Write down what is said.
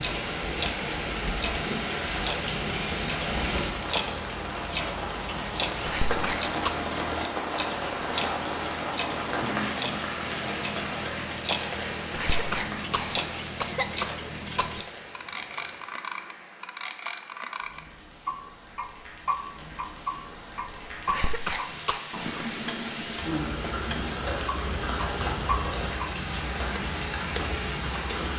(no speech)